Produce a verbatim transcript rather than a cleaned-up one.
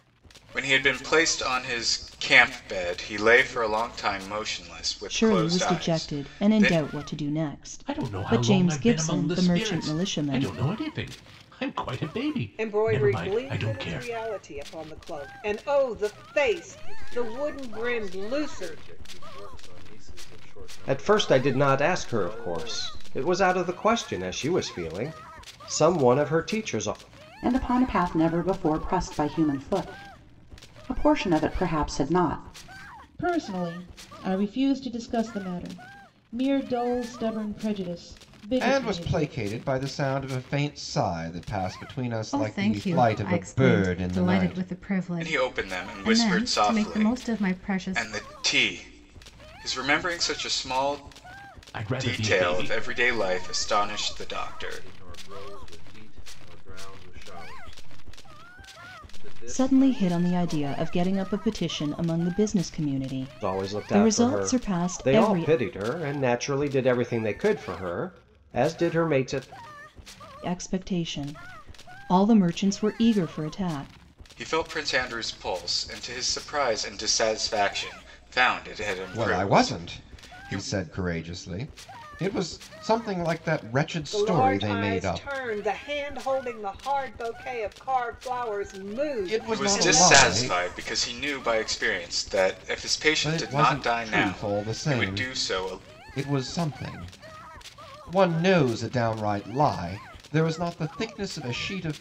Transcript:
When he had been placed on his camp bed, he lay for a long time motionless, with Shirley closed eyes. Shirley was dejected and in then, doubt what to do next. I don't know how but James long Gibson, the merchant spirits. militiaman, I don't know anything. I'm quite a baby. Embroidery gleams in its reality upon the cloak. And oh, the face, the wooden-brimmed lucerne. At first I did not ask her, of course. It was out of the question, as she was feeling. Some one of her teachers... And upon a path never before pressed by human foot. A portion of it perhaps had not. Personally, I refuse to discuss the matter. Mere dull, stubborn prejudice. And was placated by the sound of a faint sigh that passed between us oh, like the you. flight of I a bird in the night. Delighted with the privilege. And he opened them and, and whispered then, softly, to make the most of my precious... And the tea. His remembering such a small detail of everyday life astonished the doctor. Suddenly hit on the idea of getting up a petition among the business community. Always looked out the result for her. surpassed they every... all pitied her and naturally did everything they could for her, as did her mates at... expectation. All the merchants were eager for attack. He felt Prince Andrew's pulse, and to his surprise and dissatisfaction, found it had improved. Well, I wasn't, he said courageously. It was something like that wretched story the they made up. Turned, the hand holding the hard bouquet of carved flowers moved. It was, he was dissatisfied because he knew by experience that if his patient did not die now, all the same. he would do so. It was something. One knows a downright lie. There was not the thickness of a sheet of